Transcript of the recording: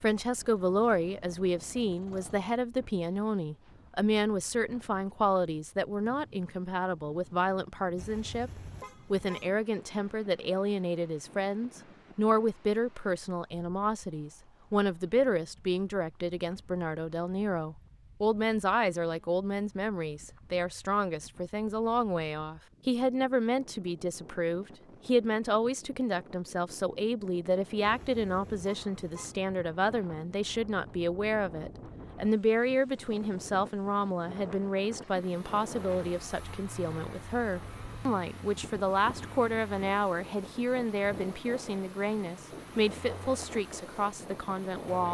Francesco Valori, as we have seen, was the head of the Piagnoni, a man with certain fine qualities that were not incompatible with violent partisanship, with an arrogant temper that alienated his friends, nor with bitter personal animosities, one of the bitterest being directed against Bernardo del Nero. Old men's eyes are like old men's memories. They are strongest for things a long way off. He had never meant to be disapproved. He had meant always to conduct himself so ably that if he acted in opposition to the standard of other men, they should not be aware of it. And the barrier between himself and Romola had been raised by the impossibility of such concealment with her. Sunlight, which for the last quarter of an hour had here and there been piercing the grayness, made fitful streaks across the convent wall.